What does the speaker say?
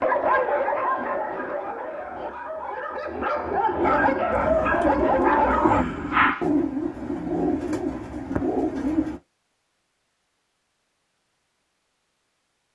(no speech)